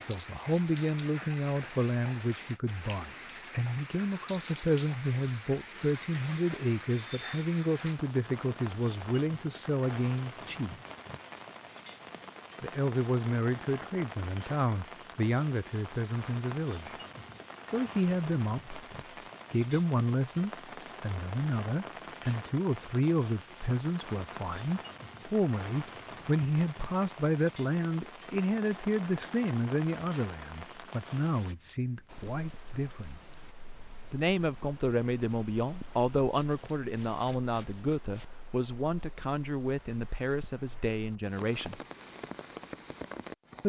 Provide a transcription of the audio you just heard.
So Pahom began looking out for land which he could buy, and he came across a peasant who had bought 1,300 acres, but having got into difficulties was willing to sell again cheap. The elder was married to a tradesman in town, the younger to a peasant in the village. So he had them up, gave them one lesson, and then another, and 2 or 3 of the peasants were fine. Formerly, when he had passed by that land, it had appeared the same as any other land, but now it seemed quite different. The name of Comte Remy de Morbihan, although unrecorded in the Almanach de Gotha, was one to conjure with in the Paris of his day and generation.